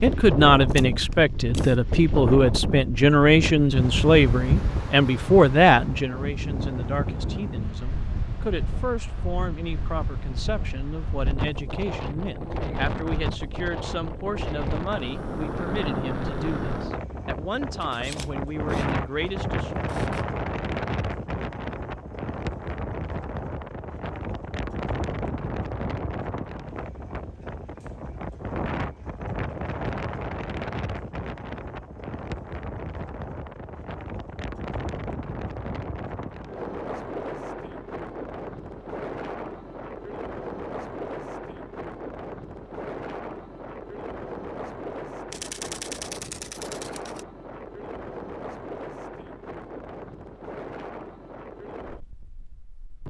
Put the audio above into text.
It could not have been expected that a people who had spent generations in slavery, and before that, generations in the darkest heathenism, could at first form any proper conception of what an education meant. After we had secured some portion of the money, we permitted him to do this. At one time, when we were in the greatest distress,